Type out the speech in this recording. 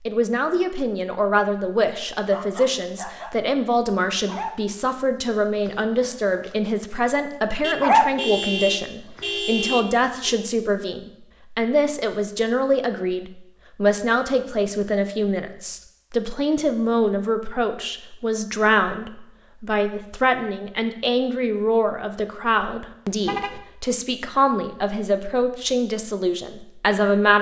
It was now the opinion, or rather the wish, of the physicians that M. Valdemar should be suffered to remain undisturbed in his present apparently tranquil condition, until death should supervene, and this, it was generally agreed, must now take place within a few minutes. The plaintive moan of reproach was drowned by the threatening and angry roar of the crowd. Indeed, to speak calmly of his approaching dissolution, as of a matter